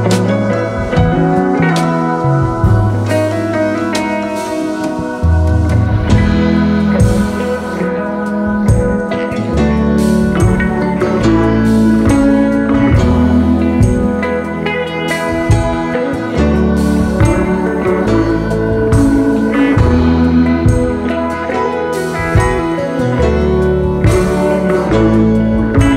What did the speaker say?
(no speech)